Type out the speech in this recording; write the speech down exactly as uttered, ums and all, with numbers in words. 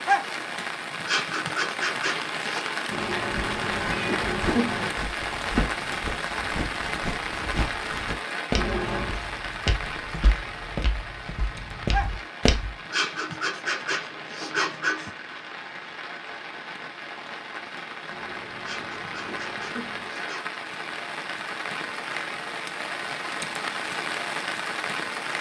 (no speech)